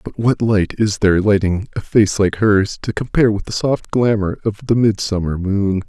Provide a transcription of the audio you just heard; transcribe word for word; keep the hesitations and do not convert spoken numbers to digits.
But what light is there lighting a face like hers to compare with the soft glamour of the midsummer moon?